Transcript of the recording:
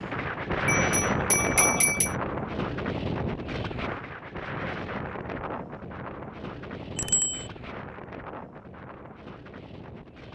(no speech)